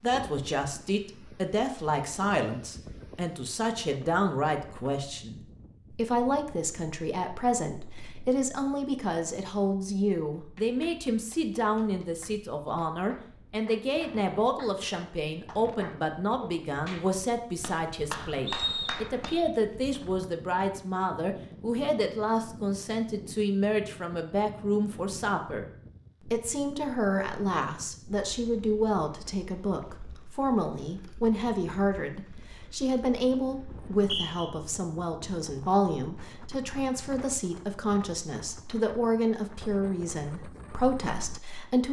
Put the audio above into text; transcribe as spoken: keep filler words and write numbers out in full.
That was just it, a death-like silence, and to such a downright question. If I like this country at present, it is only because it holds you. They made him sit down in the seat of honor, and again a bottle of champagne, opened but not begun, was set beside his plate. It appeared that this was the bride's mother, who had at last consented to emerge from a back room for supper. It seemed to her at last that she would do well to take a book. Formerly, when heavy-hearted, she had been able, with the help of some well-chosen volume, to transfer the seat of consciousness to the organ of pure reason, protest, and to